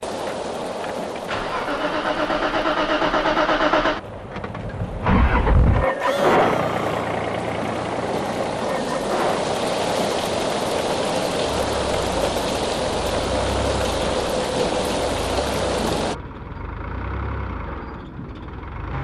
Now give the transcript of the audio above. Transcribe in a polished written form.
(no speech)